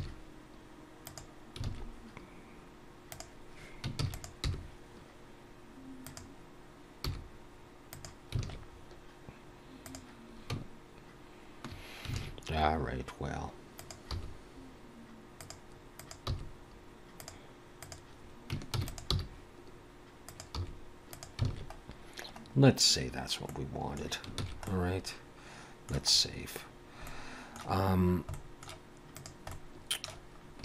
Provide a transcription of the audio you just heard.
All right, well. Let's say that's what we wanted. All right, let's save.